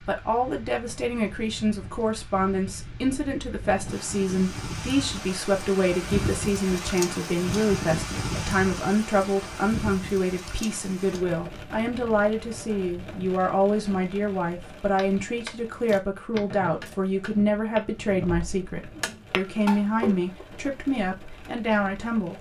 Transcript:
but all the devastating accretions of correspondence incident to the festive season, these should be swept away to give the season a chance of being really festive, a time of untroubled, unpunctuated peace and goodwill. I am delighted to see you. You are always my dear wife, but I entreat you to clear up a cruel doubt, for you could never have betrayed my secret. You came behind me, tripped me up, and down I tumbled.